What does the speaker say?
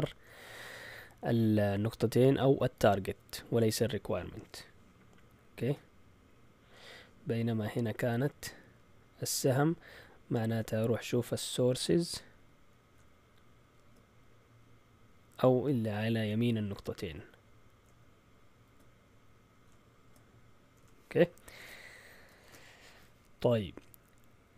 النقطتين او التارجت وليس الريكويرمنت. اوكي، بينما هنا كانت السهم معناتها اروح شوف السورسز او اللي على يمين النقطتين. اوكي طيب